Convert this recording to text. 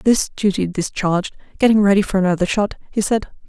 This duty discharged, getting ready for another shot, he said,